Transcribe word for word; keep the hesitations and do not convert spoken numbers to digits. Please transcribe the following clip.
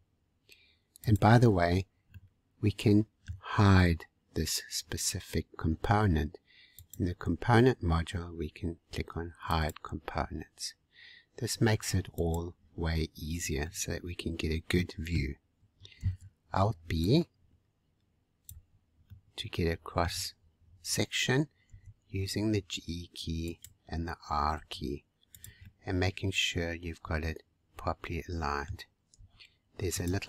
And by the way, we can hide this specific component. In the component module, we can click on hide components. This makes it all way easier so that we can get a good view. Alt B to get a cross section using the G key and the R key, and making sure you've got it properly aligned. There's a little